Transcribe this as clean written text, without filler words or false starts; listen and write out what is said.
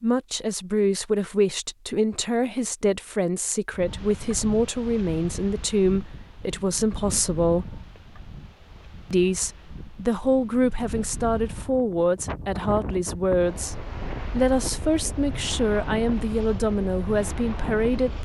Much as Bruce would have wished to inter his dead friend's secret with his mortal remains in the tomb, it was impossible. The whole group having started forward at Hartley's words. "Let us first make sure I am the Yellow Domino who has been paraded